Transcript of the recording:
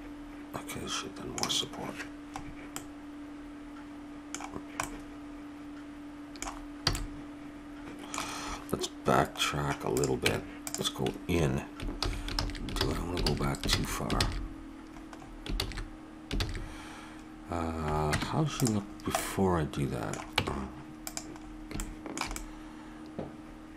Okay, shit, then more support. Let's backtrack a little bit. Let's go in. I don't want to go back too far. How does she look before I do that?